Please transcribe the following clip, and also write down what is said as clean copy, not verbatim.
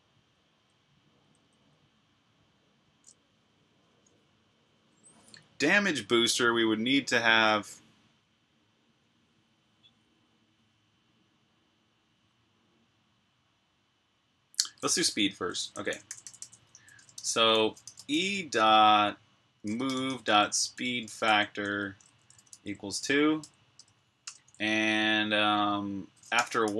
Damage booster, we would need to have... Let's do speed first. Okay. So e.move.speed factor equals 2. And after